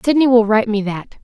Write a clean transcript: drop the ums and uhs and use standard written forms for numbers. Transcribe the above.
Sydney will write me that.